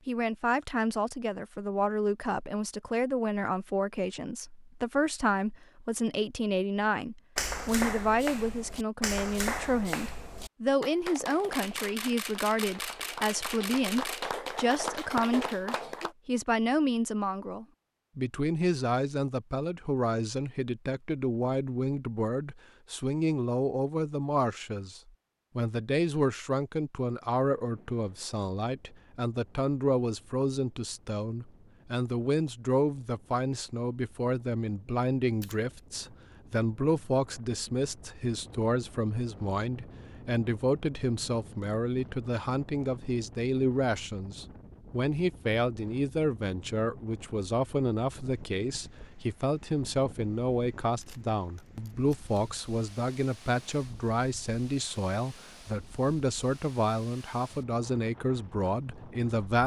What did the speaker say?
He ran 5 times altogether for the Waterloo Cup and was declared the winner on 4 occasions. The first time was in 1889, when he divided with his kennel companion Trohind. Though in his own country he is regarded as plebeian, just a common cur, he is by no means a mongrel. Between his eyes and the pallid horizon he detected a wide-winged bird swinging low over the marshes. When the days were shrunken to an hour or 2 of sunlight, and the tundra was frozen to stone, and the winds drove the fine snow before them in blinding drifts, then Blue Fox dismissed his stores from his mind, and devoted himself merrily to the hunting of his daily rations. When he failed in either venture, which was often enough the case, he felt himself in no way cast down. Blue Fox was dug in a patch of dry, sandy soil that formed a sort of island 6 acres broad in the vast